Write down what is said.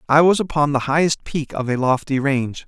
I was upon the highest peak of a lofty range.